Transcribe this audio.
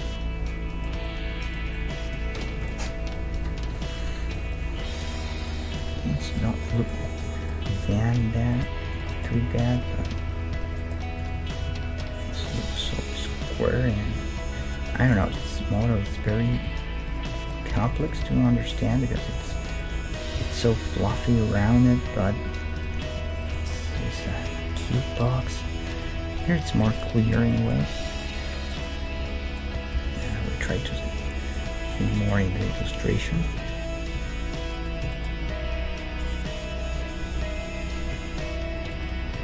It's not look too bad, but it looks so square, and I don't know, this model is very complex to understand because it's so fluffy around it, but this is a cute box. Here it's more clear anyway. I will try to see more in the illustration.